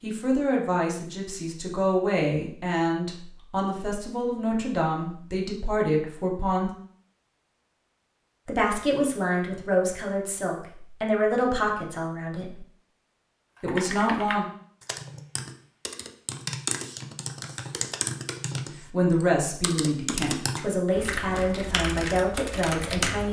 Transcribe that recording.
He further advised the gypsies to go away, and on the festival of Notre Dame, they departed for Pont. The basket was lined with rose-colored silk, and there were little pockets all around it. It was not long when the rest speedily decamped. 'Twas a lace pattern defined by delicate threads and tiny